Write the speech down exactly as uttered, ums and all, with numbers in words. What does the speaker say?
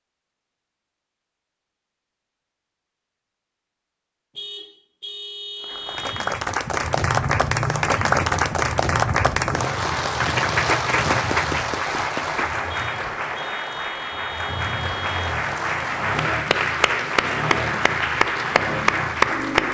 (no speech)